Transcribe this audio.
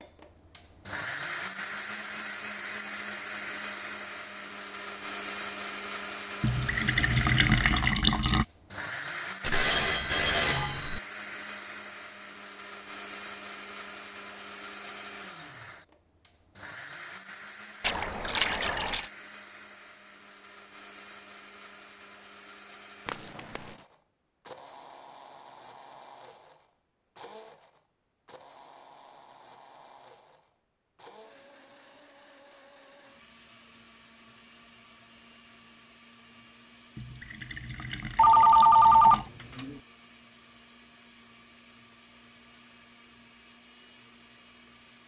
(no speech)